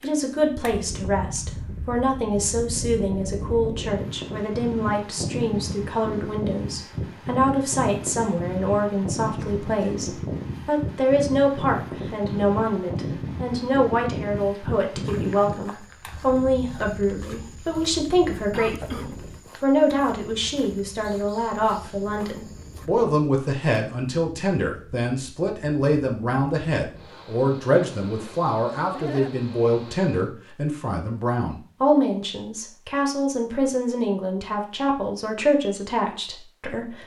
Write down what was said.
It is a good place to rest, for nothing is so soothing as a cool church where the dim light streams through colored windows, and out of sight somewhere an organ softly plays. But there is no park, and no monument, and no white-haired old poet to give you welcome, only a brewery. But we should think of her gratefully, for no doubt it was she who started the lad off for London. Boil them with the head until tender, then split and lay them round the head, or dredge them with flour after they've been boiled tender, and fry them brown. All mansions, castles, and prisons in England have chapels or churches attached,